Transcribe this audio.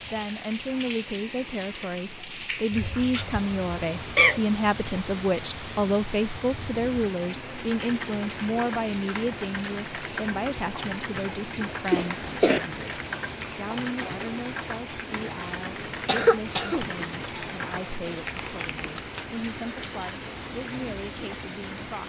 Then, entering the Lucrezia territory, they besieged Camaiore, the inhabitants of which, although faithful to their rulers, being influenced more by immediate dangers than by attachment to their distant friends, surrendered. Down in the uttermost South Sea Isle, this mission came, and I paid it accordingly. When he sent the flood, it was merely a case of being crossed